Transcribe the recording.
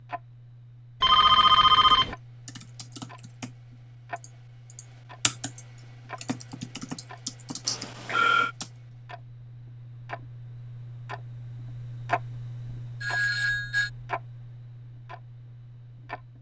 (no speech)